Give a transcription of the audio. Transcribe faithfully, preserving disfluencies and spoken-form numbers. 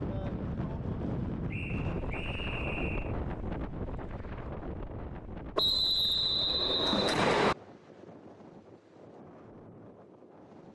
(no speech)